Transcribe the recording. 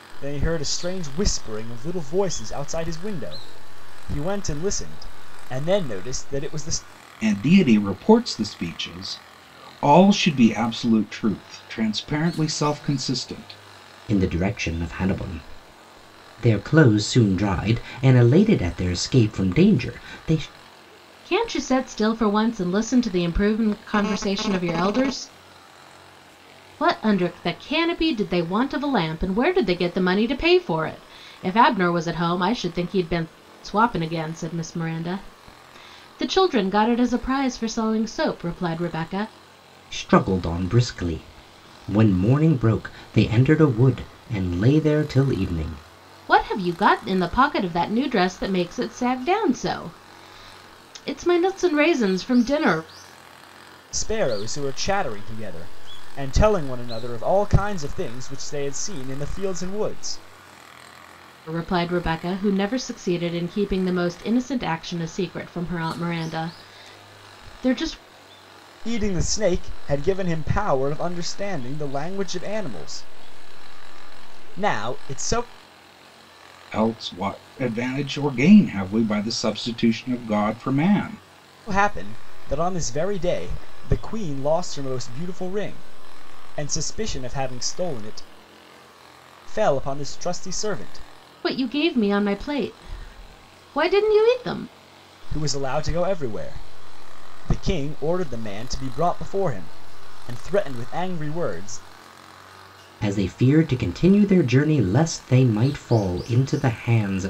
Then he heard a strange whispering of little voices outside his window. He went and listened, and then noticed that it was the... And deity reports the speeches. All should be absolute truth, transparently self-consistent. In the direction of Hannibal. Their clothes soon dried, and elated at their escape from danger, they... Can't you sit still for once and listen to the improving conversation of your elders? What under the canopy did they want of a lamp, and where did they get the money to pay for it? If Abner was at home, I should think he'd been swapping again, said Miss Miranda. The children got it as a prize for selling soap, replied Rebecca. Struggled on briskly. When morning broke, they entered a wood, and lay there till evening. What have you got in the pocket of that new dress that makes it sag down so? It's my nuts and raisins from dinner. Sparrows who were chattering together, and telling one another of all kinds of things which they had seen in the fields and woods, replied Rebecca, who never succeeded in keeping the most innocent action a secret from her Aunt Miranda. They're just... Eating the snake had given him power of understanding the language of animals. Now, it's so... Else what advantage or gain have we by the substitution of God for man? It happened that on this very day the queen lost her most beautiful ring, and suspicion of having stolen it fell upon this trusty servant. What you gave me on my plate. Why didn't you eat them? Who was allowed to go everywhere. The king ordered the man to be brought before him, and threatened with angry words, as they feared to continue their journey lest they might fall into the hands